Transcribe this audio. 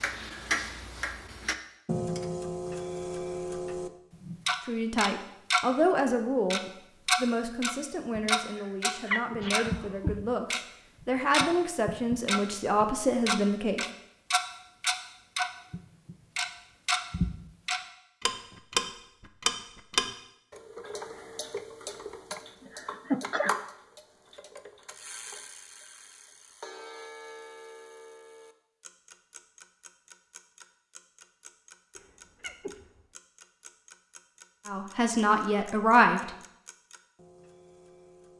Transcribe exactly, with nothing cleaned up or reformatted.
Pretty tight. Although, as a rule, the most consistent winners in the leash have not been noted for their good looks, there have been exceptions in which the opposite has been the case. Has not yet arrived.